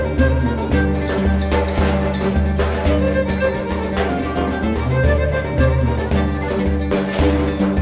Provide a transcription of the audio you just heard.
(no speech)